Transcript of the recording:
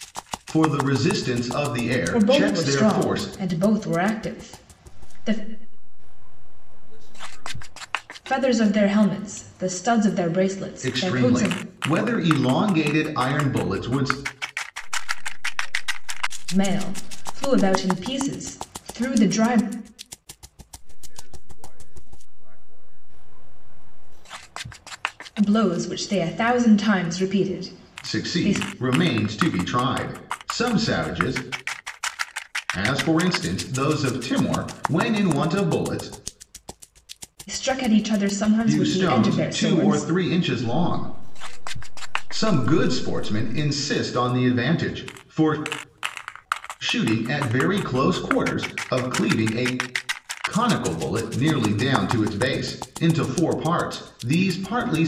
For the resistance of the air checks their force. And both were active. The feathers of their helmets, the studs of their bracelets, extremely. Whether elongated iron bullets would mail flew about in pieces through the dry. Blows which they 1,000 times repeated. Succeed remains to be tried. Some savages, as for instance those of Timor, when in want of bullets, struck at each other sometimes with the edge of their swords. 2 or 3 inches long. Some good sportsmen insist on the advantage for shooting at very close quarters of cleaving a conical bullet nearly down to its base into 4 parts. These partly